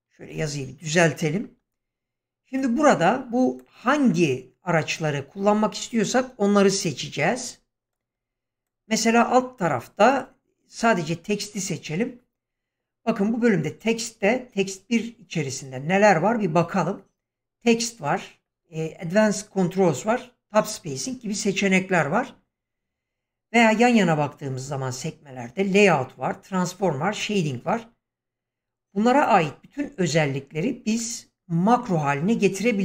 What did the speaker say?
Şöyle yazıyı bir düzeltelim. Şimdi burada bu hangi araçları kullanmak istiyorsak onları seçeceğiz. Mesela alt tarafta sadece teksti seçelim. Bakın bu bölümde text 1 içerisinde neler var bir bakalım. Text var, Advanced Controls var, Tab Spacing gibi seçenekler var. Veya yan yana baktığımız zaman sekmelerde Layout var, Transform var, Shading var. Bunlara ait bütün özellikleri biz makro haline getirebiliriz.